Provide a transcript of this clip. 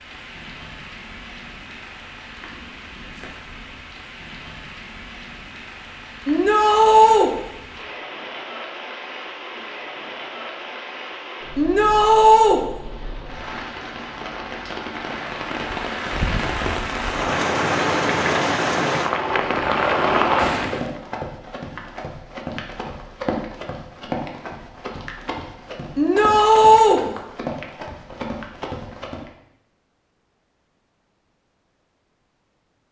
No! No! No!